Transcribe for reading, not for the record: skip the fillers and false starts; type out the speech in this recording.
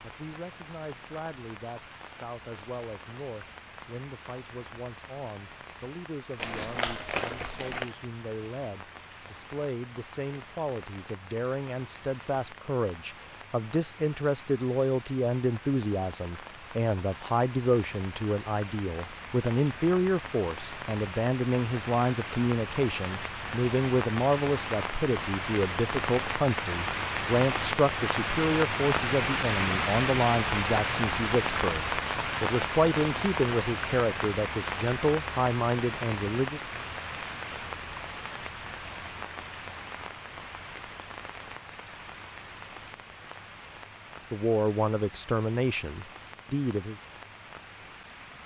But we recognized gladly that, south as well as north, when the fight was once on, the leaders of the armies and the soldiers whom they led displayed the same qualities of daring and steadfast courage, of disinterested loyalty and enthusiasm, and of high devotion to an ideal. With an inferior force, and abandoning his lines of communication, moving with a marvelous rapidity through a difficult country, Grant struck the superior forces of the enemy on the line from Jackson to Vicksburg. It was quite in keeping with his character that this gentle, high-minded, and religious the war one of extermination, deed of his